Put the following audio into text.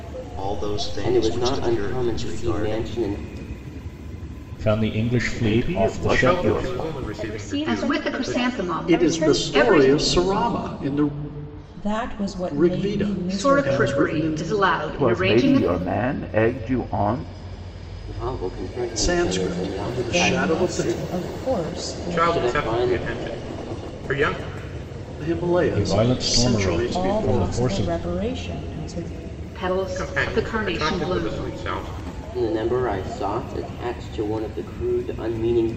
All those things and it was not uncommon to see mansion. Found the English fleet off the shipyard. As with the chrysanthemum. It is the story of Sarama in the That was what Rig Veda. Sort of trickery is allowed in arranging the... your man egged you on? Sanskrit, under the shadow of the... Of course. Child will definitely pay attention. For young. The Himalayas. A violent storm arose from the force of... Petals of the carnation bloom. In the number I sought, attached to one of the crude, unmeaning